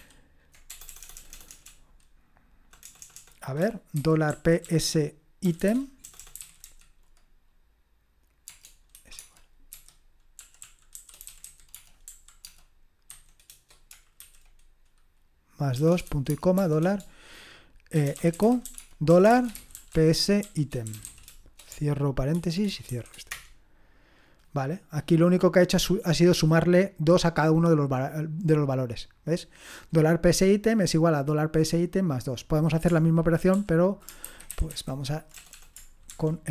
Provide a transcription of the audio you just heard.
A ver, $PS item. Más 2, punto y coma, dólar, eco, $PS item. Cierro paréntesis y cierro este. Vale, aquí lo único que ha hecho ha sido sumarle 2 a cada uno de los valores. ¿Ves? $PS item es igual a $PS item más 2. Podemos hacer la misma operación, pero pues vamos a con